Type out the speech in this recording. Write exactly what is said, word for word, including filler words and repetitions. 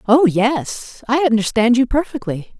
Oh, yes, I understand you perfectly.